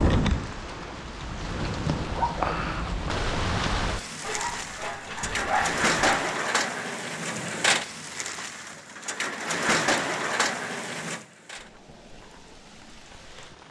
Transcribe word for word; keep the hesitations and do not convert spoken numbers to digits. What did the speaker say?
(no speech)